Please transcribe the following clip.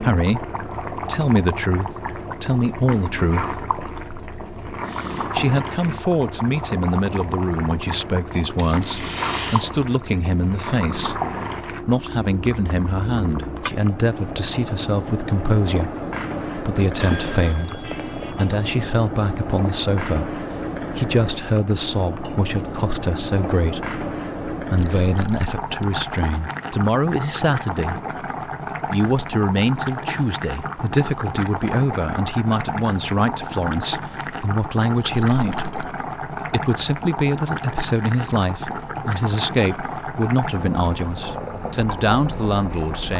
Harry, tell me the truth. Tell me all the truth." She had come forward to meet him in the middle of the room when she spoke these words, and stood looking him in the face. Not having given him her hand, she endeavoured to seat herself with composure, but the attempt failed, and as she fell back upon the sofa, he just heard the sob which had cost her so great, and made an effort to restrain. "Tomorrow it is Saturday. You was to remain till Tuesday." The difficulty would be over, and he might at once write to Florence in what language he liked. It would simply be a little episode in his life, and his escape would not have been arduous. Send down to the landlord saying